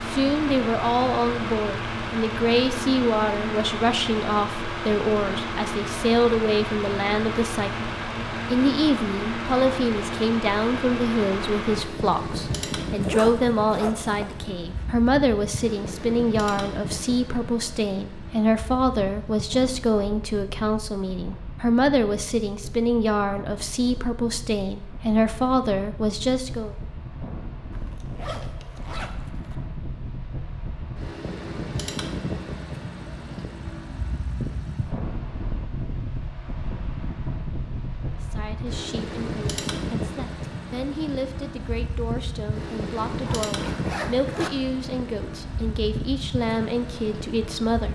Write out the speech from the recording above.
Soon they were all on board, and the grey sea water was rushing off their oars as they sailed away from the land of the Cyclopes. In the evening, Polyphemus came down from the hills with his flocks, and drove them all inside the cave. Her mother was sitting spinning yarn of sea-purple stain, and her father was just going to a council meeting. Her mother was sitting spinning yarn of sea-purple stain, and her father was just going... his sheep and goats, and slept. Then he lifted the great doorstone and blocked the doorway, milked the ewes and goats, and gave each lamb and kid to its mother.